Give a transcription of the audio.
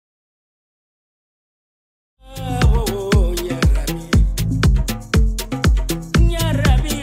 (no speech)